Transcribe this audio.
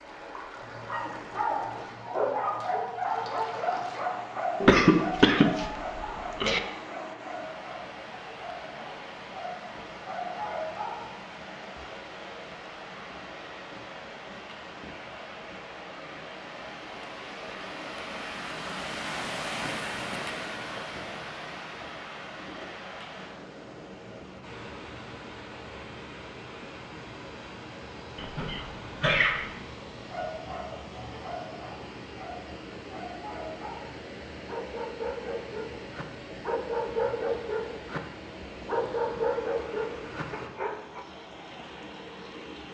(no speech)